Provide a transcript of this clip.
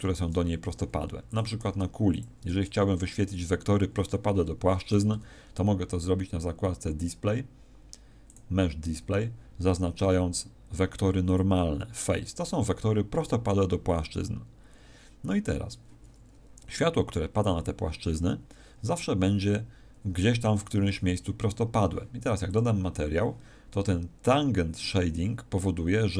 które są do niej prostopadłe, na przykład na kuli. Jeżeli chciałbym wyświetlić wektory prostopadłe do płaszczyzn, to mogę to zrobić na zakładce Display, Mesh Display, zaznaczając wektory normalne, Face. To są wektory prostopadłe do płaszczyzn. No i teraz światło, które pada na te płaszczyzny, zawsze będzie gdzieś tam w którymś miejscu prostopadłe. I teraz jak dodam materiał, to ten tangent shading powoduje, że